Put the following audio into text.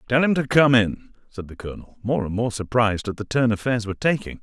"Tell him to come in," said the colonel, more and more surprised at the turn affairs were taking.